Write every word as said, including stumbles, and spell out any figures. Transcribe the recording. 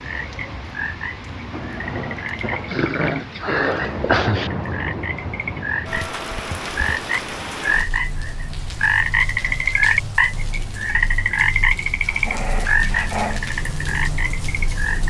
(no speech)